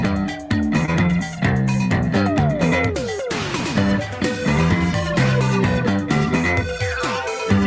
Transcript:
(no speech)